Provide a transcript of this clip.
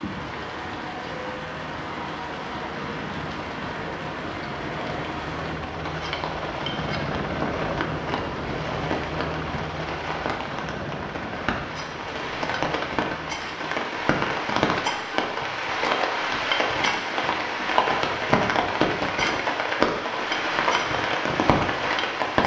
(no speech)